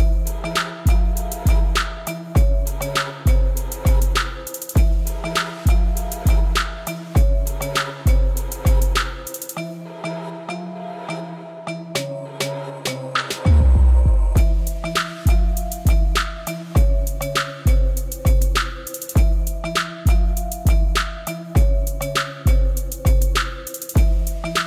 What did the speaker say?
(no speech)